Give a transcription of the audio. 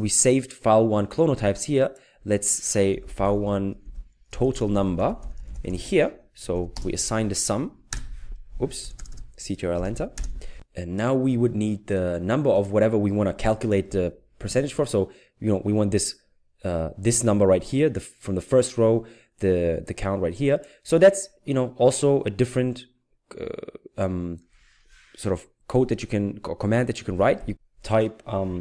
we saved file1 clonotypes here. Let's say file1 total number in here. So we assign the sum. Oops, ctrl enter. And now we would need the number of whatever we want to calculate the percentage for. So, we want this this number right here, from the first row, the count right here. So that's, also a different sort of code that you can, or command that you can write. You type